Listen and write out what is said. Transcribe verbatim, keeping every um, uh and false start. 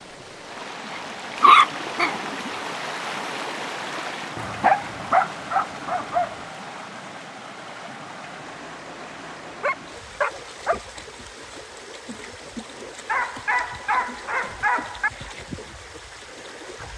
(no speech)